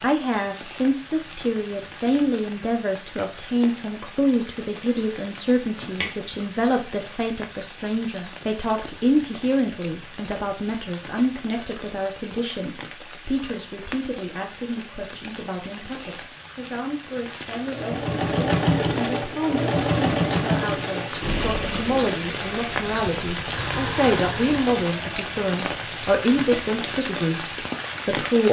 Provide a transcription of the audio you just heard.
I have, since this period, vainly endeavored to obtain some clue to the hideous uncertainty which enveloped the fate of the stranger. They talked incoherently and about matters unconnected with our condition, Peters repeatedly asking me questions about Nantucket. His arms were expanded over and the palms of his fingers were outward. For etymology and not morality, I say that we modern epicurans are indifferent citizens. The cruel